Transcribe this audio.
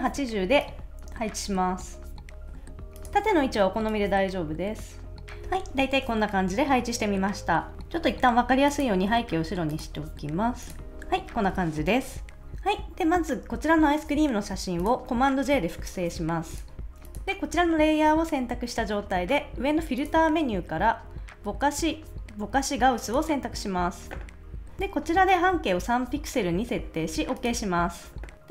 80で配置します。縦の位置はお好みで大丈夫です。はい、だいたいこんな感じで配置してみました。ちょっと一旦分かりやすいように背景を白にしておきます。はい、こんな感じです。はい、でまずこちらのアイスクリームの写真をコマンド J で複製します。でこちらのレイヤーを選択した状態で上のフィルターメニューからぼかしガウスを選択します。でこちらで半径を3ピクセルに設定し OK します。